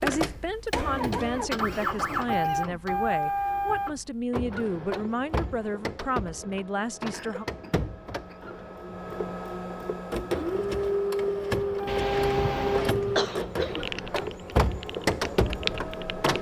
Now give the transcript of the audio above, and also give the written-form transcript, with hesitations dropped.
As if bent upon advancing Rebecca's plans in every way, what must Amelia do but remind her brother of a promise made last Easter holiday?